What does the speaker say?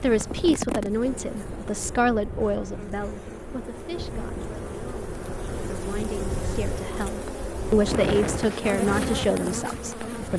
There is peace with an anointed, with the scarlet oils of Bel, with the fish god, the winding stair to hell, in which the apes took care not to show themselves.